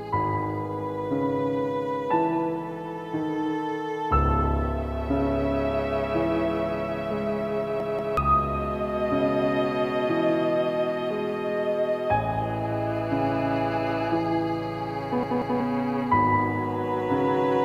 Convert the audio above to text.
(no speech)